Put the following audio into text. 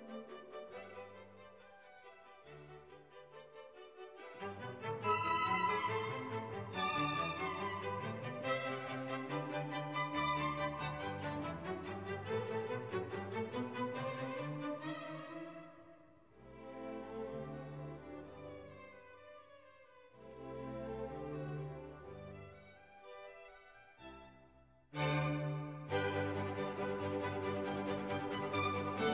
(no speech)